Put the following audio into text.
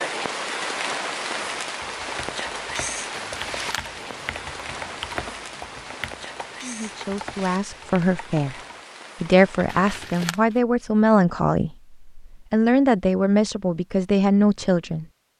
He chose to ask for her fare. He therefore asked them why they were so melancholy, and learned that they were miserable because they had no children.